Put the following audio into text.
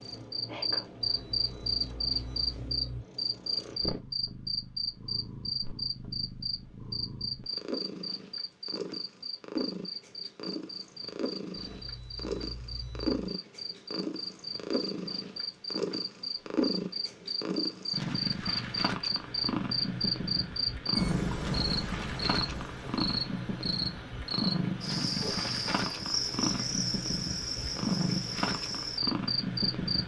Ecco.